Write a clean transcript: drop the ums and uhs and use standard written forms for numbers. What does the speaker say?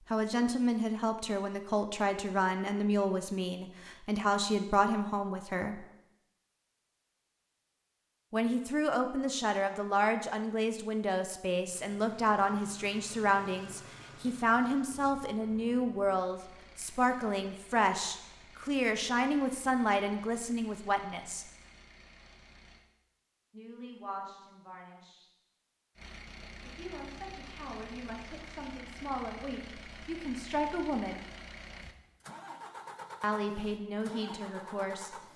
how a gentleman had helped her when the colt tried to run and the mule was mean, and how she had brought him home with her. When he threw open the shutter of the large unglazed window space and looked out on his strange surroundings, he found himself in a new world, sparkling, fresh, clear, shining with sunlight and glistening with wetness. Newly washed and varnished. If you are such a coward, you must hit something small and weak. You can strike a woman. Allie paid no heed to her course.